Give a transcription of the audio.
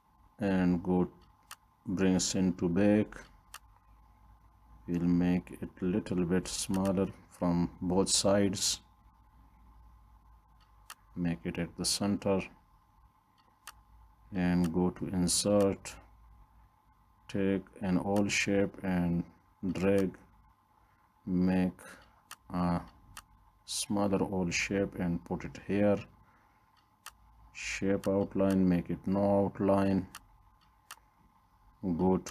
and bring send to back. We'll make it a little bit smaller from both sides. Make it at the center and go to insert. Take an oval shape and drag. Make a smaller oval shape and put it here. Shape outline, make it no outline. Go